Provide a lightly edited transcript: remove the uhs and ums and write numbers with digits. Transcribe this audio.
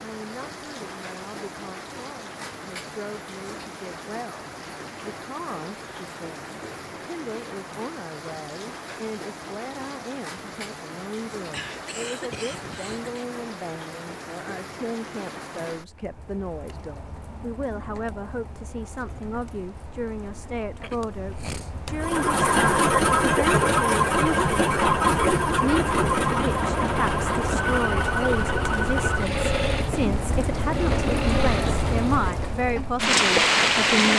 I am not eating now because Florence has drove me to get well. Because, she said, Kendall is on our way, and it's glad I am to help alone good. There was a bit dangling and banging, for our tin camp stoves kept the noise dull. We will, however, hope to see something of you during your stay at Broad Oak. During this time, which perhaps destroyed owes its existence, since if it had not taken place, there might, very possibly, have been